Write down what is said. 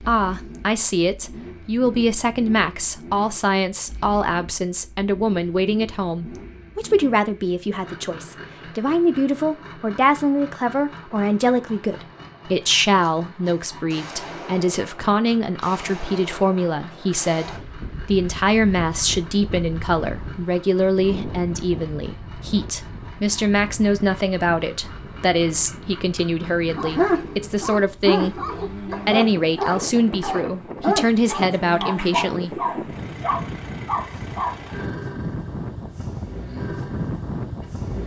Ah, I see it. You will be a second Max, all science, all absence, and a woman waiting at home. Which would you rather be if you had the choice? Divinely beautiful, or dazzlingly clever, or angelically good? It shall, Noakes breathed, and as if conning an oft-repeated formula, he said, the entire mass should deepen in color, regularly and evenly. Heat. Mr. Max knows nothing about it. That is, he continued hurriedly, it's the sort of thing... At any rate, I'll soon be through. He turned his head about impatiently.